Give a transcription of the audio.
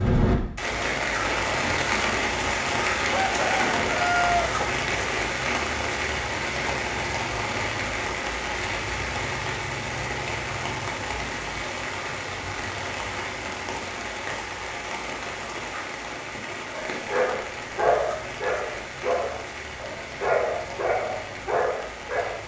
(no speech)